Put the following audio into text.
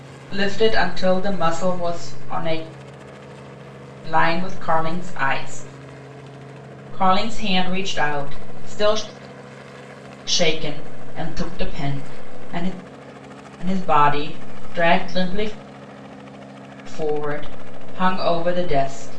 Lift it until the muzzle was on a line with Carling's eyes. Carling's hand reached out, still shaken, and took the pin, and his body, dragged limply forward, hung over the desk.